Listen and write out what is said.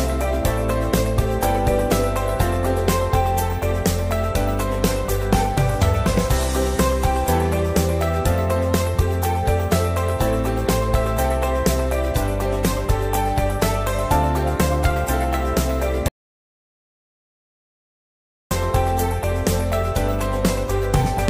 (no speech)